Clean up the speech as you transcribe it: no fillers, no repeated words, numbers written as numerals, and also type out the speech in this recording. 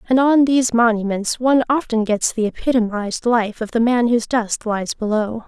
and on these monuments one often gets the epitomized life of the man whose dust lies below.